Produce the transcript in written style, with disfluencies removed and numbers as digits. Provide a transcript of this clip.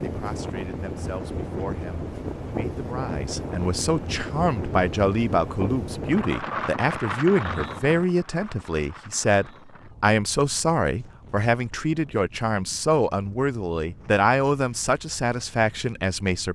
They prostrated themselves before him, made them rise, and was so charmed by Jalib al-Qulub's beauty that after viewing her very attentively, he said, "I am so sorry for having treated your charms so unworthily that I owe them such a satisfaction as may surpass